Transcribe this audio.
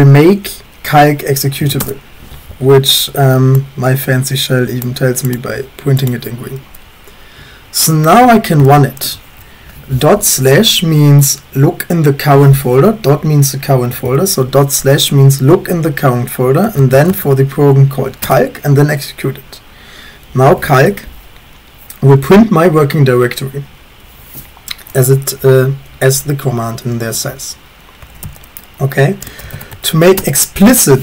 make calc executable, which my fancy shell even tells me by printing it in green. So now I can run it. ./ means look in the current folder, dot means the current folder, so ./ means look in the current folder, and then for the program called calc, and then execute it. Now calc will print my working directory as the command in there says. Okay, to make explicit